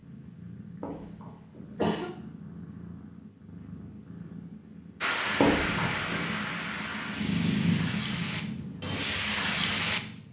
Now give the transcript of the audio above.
(no speech)